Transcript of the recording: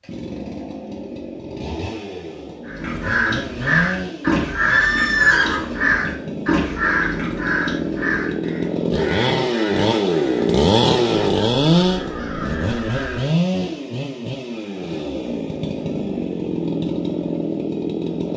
(no speech)